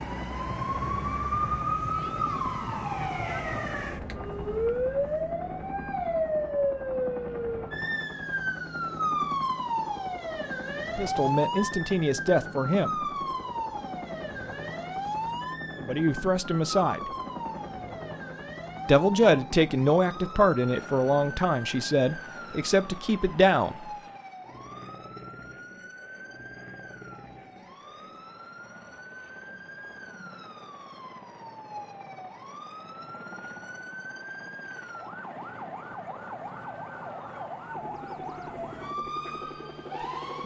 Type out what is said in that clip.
Pistol meant instantaneous death for him. But you thrust him aside. Devil Judd had taken no active part in it for a long time, she said, except to keep it down.